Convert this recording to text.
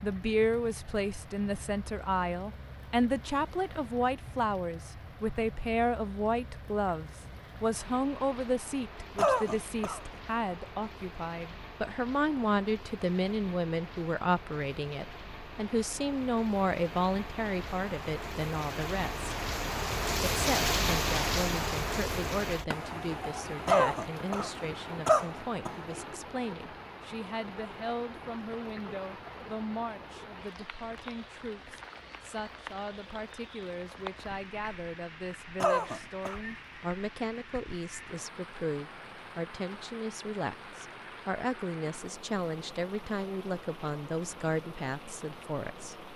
The bier was placed in the center aisle, and the chaplet of white flowers, with a pair of white gloves, was hung over the seat which the deceased had occupied. But her mind wandered to the men and women who were operating it, and who seemed no more a voluntary part of it than all the rest, except when Jack Wilmington curtly ordered them to do this or that in illustration of some point he was explaining. She had beheld from her window the march of the departing troops. Such are the particulars which I gathered of this village story. Our mechanical ease is reproved, our tension is relaxed, our ugliness is challenged every time we look upon those garden paths and forests.